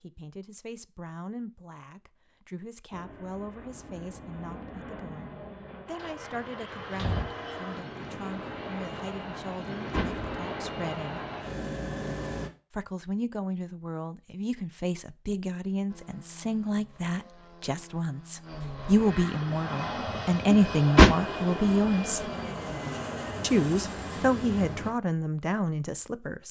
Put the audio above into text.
He painted his face brown and black, drew his cap well over his face, and knocked at the door. Then I started at the ground, from the trunk near the height of his shoulder to make the top spreading. Freckles, when you go into the world, if you can face a big audience and sing like that just once, you will be immortal, and anything you want will be yours. Shoes, though he had trodden them down into slippers,